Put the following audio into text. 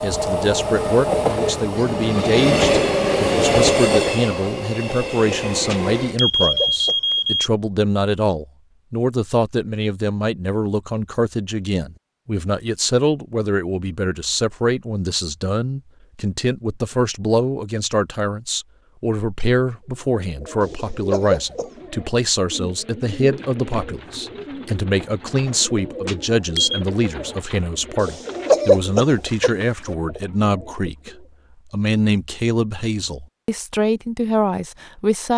as to the desperate work in which they were to be engaged. It was whispered that Hannibal had in preparation some mighty enterprise. It troubled them not at all, nor the thought that many of them might never look on Carthage again. We have not yet settled whether it will be better to separate when this is done, content with the first blow against our tyrants, or to prepare beforehand for a popular rising, to place ourselves at the head of the populace, and to make a clean sweep of the judges and the leaders of Hanno's party. There was another teacher afterward at Knob Creek, a man named Caleb Hazel. Straight into her eyes with